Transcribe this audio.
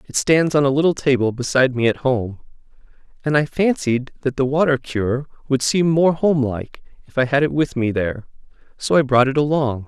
It stands on a little table beside me at home, and I fancied that the water cure would seem more homelike if I had it with me there, so I brought it along.